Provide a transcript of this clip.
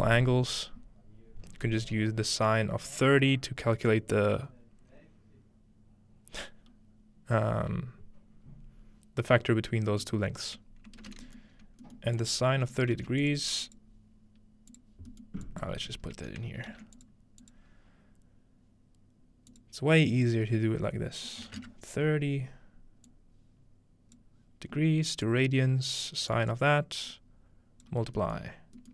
angles. You can just use the sine of 30 to calculate the factor between those two lengths. And the sine of 30 degrees, let's just put that in here. It's way easier to do it like this. 30 degrees to radians, sine of that, multiply.